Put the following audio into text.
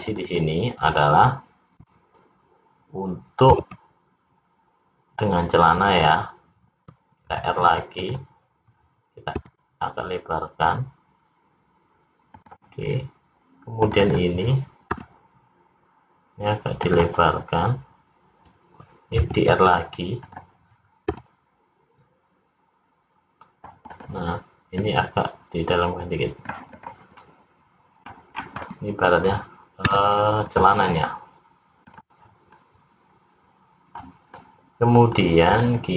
di sini adalah untuk dengan celana ya. Kita R lagi, kita akan lebarkan. Oke, kemudian ini agak dilebarkan, ini di R lagi. Nah, ini agak di dalamkan dikit. Ini ibaratnya celananya. Kemudian